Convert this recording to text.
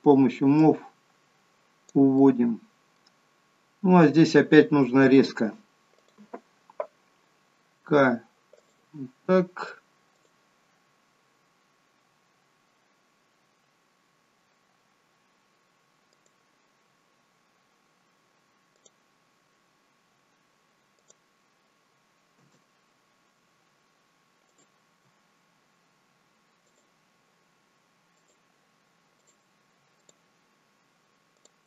с помощью MOV уводим. Ну а здесь опять нужно резко. Вот так.